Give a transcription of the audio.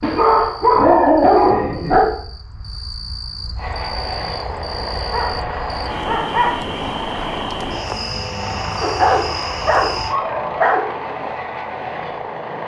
(no speech)